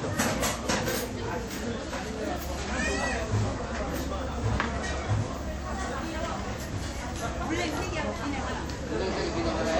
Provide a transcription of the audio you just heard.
(no speech)